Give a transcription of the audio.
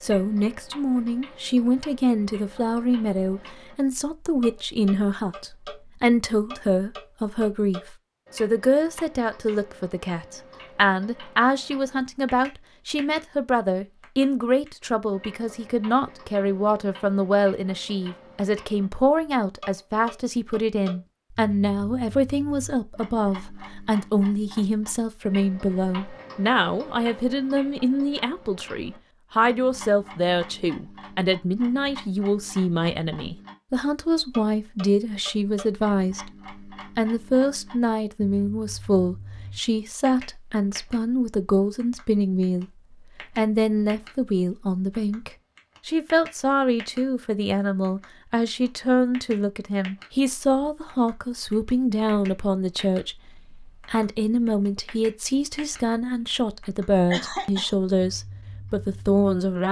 So next morning she went again to the flowery meadow and sought the witch in her hut, and told her of her grief. So the girl set out to look for the cat, and as she was hunting about, she met her brother, in great trouble because he could not carry water from the well in a sheave, as it came pouring out as fast as he put it in. And now everything was up above, and only he himself remained below. "Now I have hidden them in the apple tree. Hide yourself there too, and at midnight you will see my enemy." The hunter's wife did as she was advised, and the first night the moon was full, she sat and spun with a golden spinning wheel, and then left the wheel on the bank. She felt sorry too for the animal as she turned to look at him. He saw the hawk swooping down upon the church, and in a moment he had seized his gun and shot at the bird on his shoulders, but the thorns around